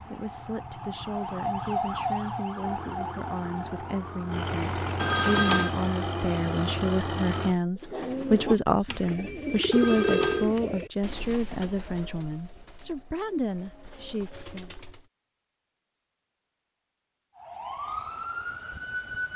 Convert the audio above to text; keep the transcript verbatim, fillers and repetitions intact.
It was slit to the shoulder and gave entrancing glimpses of her arms with every movement, leaving them almost bare when she lifted her hands, which was often, for she was as full of gestures as a Frenchwoman. "Mister Brandon!" she exclaimed.